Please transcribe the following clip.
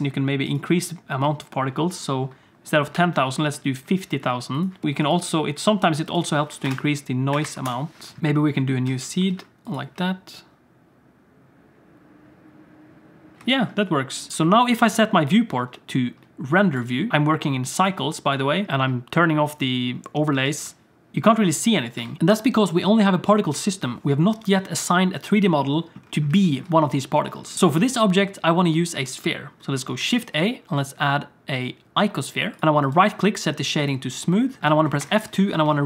You can maybe increase the amount of particles. So instead of 10,000, let's do 50,000. We can also, sometimes it also helps to increase the noise amount. Maybe we can do a new seed like that. Yeah, that works. So now if I set my viewport to render view, I'm working in cycles, by the way, and I'm turning off the overlays. You can't really see anything. And that's because we only have a particle system. We have not yet assigned a 3D model to be one of these particles. So for this object, I want to use a sphere. So let's go Shift A and let's add a icosphere. And I want to right click, set the shading to smooth. And I want to press F2 and I want to